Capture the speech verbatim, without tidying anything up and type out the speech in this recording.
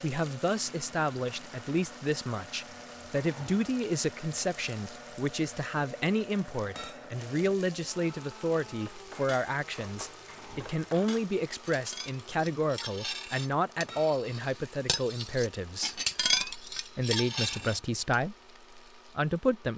We have thus established at least this much, that if duty is a conception which is to have any import and real legislative authority for our actions, it can only be expressed in categorical and not at all in hypothetical imperatives. In the late Mister Presty's style, and to put them